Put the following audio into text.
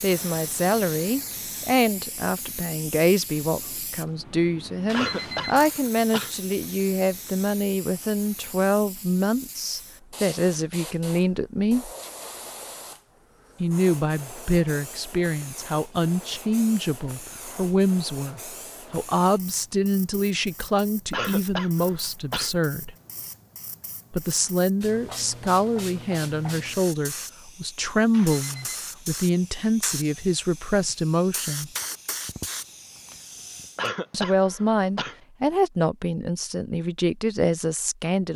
There's my salary, and after paying Gaesby what comes due to him, I can manage to let you have the money within 12 months. That is, if you can lend it me. He knew by bitter experience how unchangeable her whims were, how obstinately she clung to even the most absurd. But the slender, scholarly hand on her shoulder was trembling with the intensity of his repressed emotion. To Wells' mind, and had not been instantly rejected as a scandalous